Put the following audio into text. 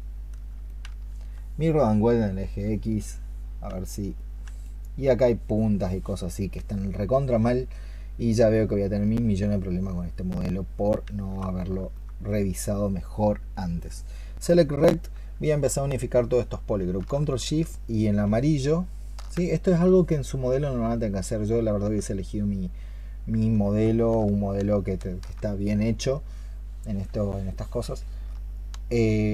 Mirror and Weld en el eje X. A ver si... Y acá hay puntas y cosas así que están recontra mal. Y ya veo que voy a tener 1000 millones de problemas con este modelo por no haberlo revisado mejor antes. Select Rect. Voy a empezar a unificar todos estos polygroup. Control Shift y en amarillo. ¿Sí? Esto es algo que en su modelo no van a tener que hacer. Yo la verdad hubiese elegido mi modelo. Un modelo que está bien hecho en estas cosas.